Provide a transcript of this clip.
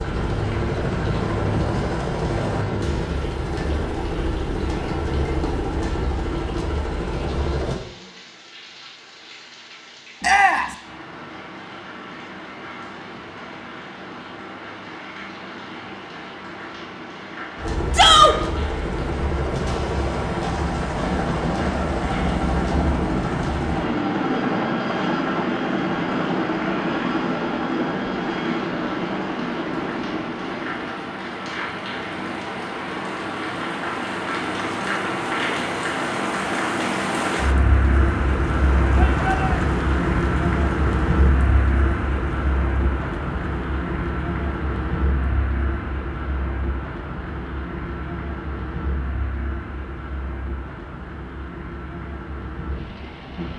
(no speech)